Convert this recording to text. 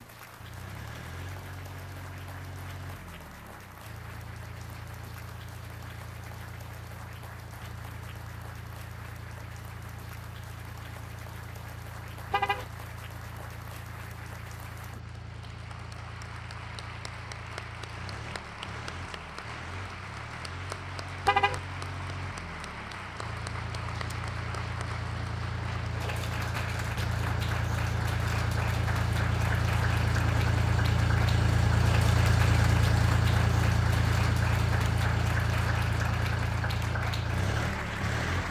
(no speech)